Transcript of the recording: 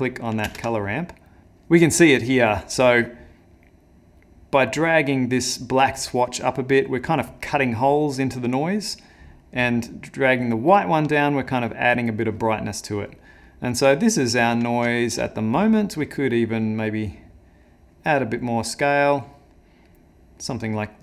click on that color ramp, we can see it here. So by dragging this black swatch up a bit, we're kind of cutting holes into the noise, and dragging the white one down, we're kind of adding a bit of brightness to it. And so this is our noise at the moment. We could even maybe add a bit more scale, something like